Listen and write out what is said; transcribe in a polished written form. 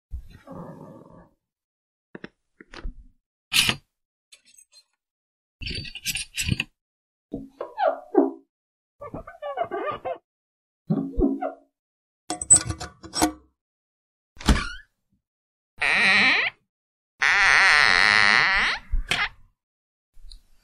(no speech)